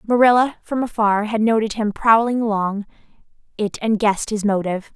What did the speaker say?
Marilla, from afar, had noted him prowling along it and guessed his motive.